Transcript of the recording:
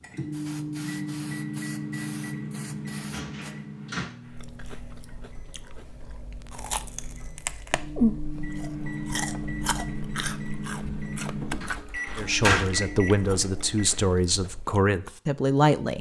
Their shoulders at the windows of the 2 stories of Corinth. Lightly.